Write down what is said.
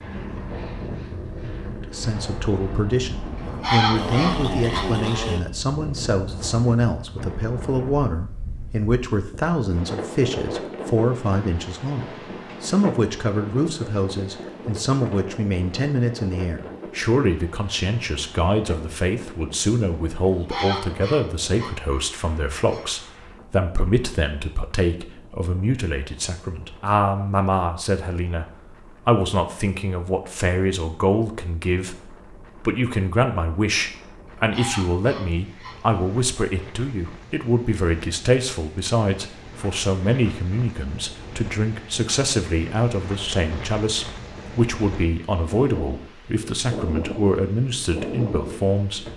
A sense of total perdition. When redeemed with the explanation that someone soused someone else with a pail full of water, in which were thousands of fishes 4 or 5 inches long, some of which covered roofs of houses, and some of which remained 10 minutes in the air. Surely the conscientious guides of the faith would sooner withhold altogether the sacred host from their flocks, than permit them to partake of a mutilated sacrament. Ah, Mamma, said Helena, I was not thinking of what fairies or gold can give, but you can grant my wish, and if you will let me, I will whisper it to you. It would be very distasteful, besides, for so many communicants to drink successively out of the same chalice, which would be unavoidable if the sacrament were administered in both forms.